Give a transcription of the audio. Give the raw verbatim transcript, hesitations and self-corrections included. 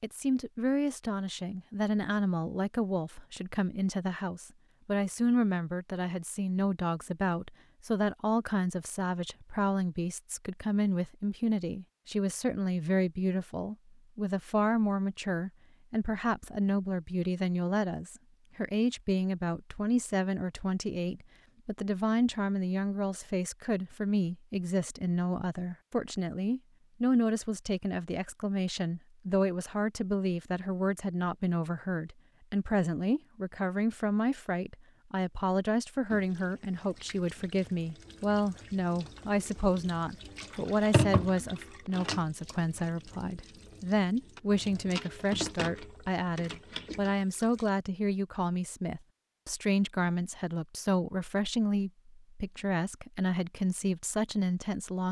It seemed very astonishing that an animal like a wolf should come into the house, but I soon remembered that I had seen no dogs about, so that all kinds of savage, prowling beasts could come in with impunity. She was certainly very beautiful, with a far more mature and perhaps a nobler beauty than Yoletta's, her age being about twenty-seven or twenty-eight, but the divine charm in the young girl's face could, for me, exist in no other. Fortunately, no notice was taken of the exclamation, though it was hard to believe that her words had not been overheard, and presently, recovering from my fright, I apologized for hurting her and hoped she would forgive me. Well, no, I suppose not, but what I said was of no consequence, I replied. Then, wishing to make a fresh start, I added, but I am so glad to hear you call me Smith. Strange garments had looked so refreshingly picturesque, and I had conceived such an intense longing